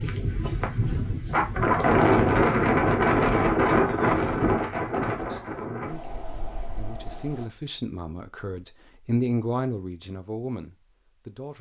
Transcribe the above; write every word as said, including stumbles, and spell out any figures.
in which a single efficient mama occurred in the inguinal region of a woman, the daughter